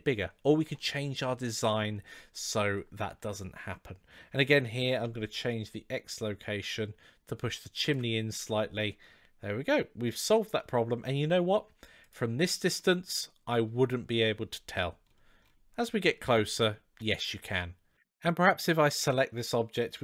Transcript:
bigger, or we could change our design so that doesn't happen. And again here I'm going to change the X location to push the chimney in slightly. There we go, we've solved that problem. And you know what, from this distance I wouldn't be able to tell. As we get closer, yes you can. And perhaps if I select this object